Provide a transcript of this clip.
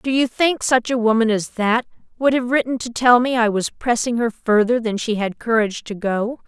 Do you think such a woman as that would have written to tell me I was pressing her further than she had courage to go?